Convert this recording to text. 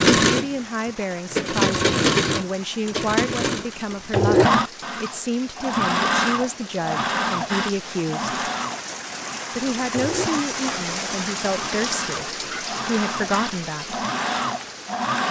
Her beauty and high bearing surprised him, and when she inquired what had become of her lover, it seemed to him that she was the judge and he the accused. But he had no sooner eaten than he felt thirsty. He had forgotten that.